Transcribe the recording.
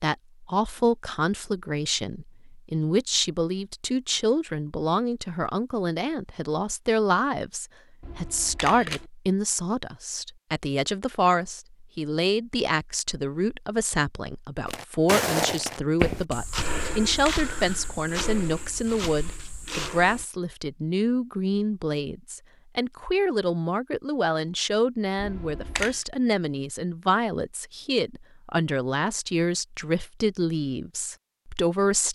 that awful conflagration in which she believed 2 children belonging to her uncle and aunt had lost their lives had started in the sawdust. At the edge of the forest, he laid the axe to the root of a sapling about 4 inches through at the butt. In sheltered fence corners and nooks in the wood, the grass lifted new green blades, and queer little Margaret Llewellyn showed Nan where the first anemones and violets hid under last year's drifted leaves. Over a